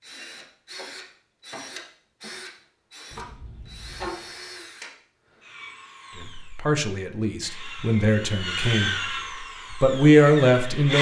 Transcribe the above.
Partially at least, when their turn came. But we are left in